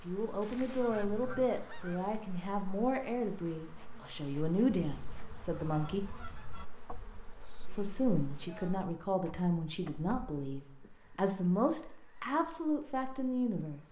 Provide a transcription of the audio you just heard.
You will open the door a little bit so that I can have more air to breathe. I'll show you a new dance, said the monkey. So soon that she could not recall the time when she did not believe, as the most absolute fact in the universe,